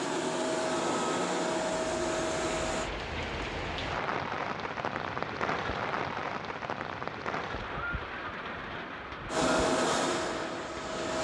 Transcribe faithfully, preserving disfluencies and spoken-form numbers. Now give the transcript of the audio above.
(no speech)